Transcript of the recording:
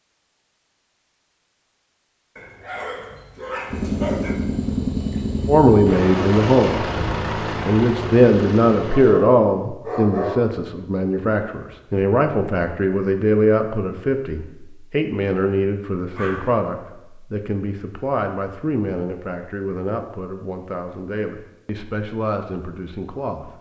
formerly made in the home, and which then did not appear at all in the census of manufacturers. In a rifle factory with a daily output of 50, 8 men are needed for the same product that can be supplied by 3 men in a factory with an output of 1,000 daily. He specialized in producing cloth.